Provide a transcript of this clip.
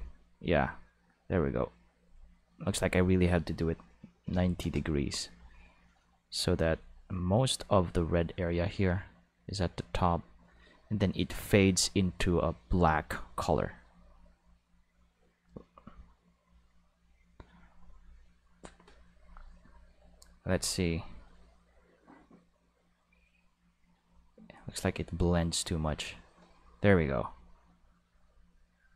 Yeah, there we go. Looks like I really have to do it 90 degrees so that most of the red area here is at the top, and then it fades into a black color. Let's see. Looks like it blends too much. There we go.